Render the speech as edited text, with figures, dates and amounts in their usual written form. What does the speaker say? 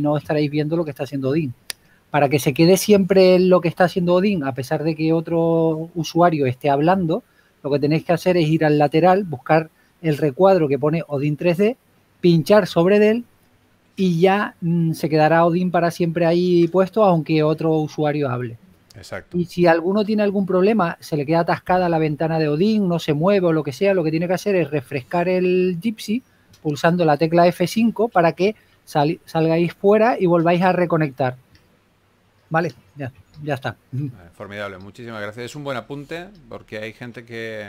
no estaréis viendo lo que está haciendo Odín. Para que se quede siempre en lo que está haciendo Odín, a pesar de que otro usuario esté hablando, lo que tenéis que hacer es ir al lateral, buscar el recuadro que pone Odín 3D, pinchar sobre él y ya se quedará Odín para siempre ahí puesto, aunque otro usuario hable. Exacto. Y si alguno tiene algún problema, se le queda atascada la ventana de Odín, no se mueve o lo que sea, lo que tiene que hacer es refrescar el Jitsi pulsando la tecla F5 para que salgáis fuera y volváis a reconectar. Vale, ya está. Formidable, muchísimas gracias. Es un buen apunte porque hay gente que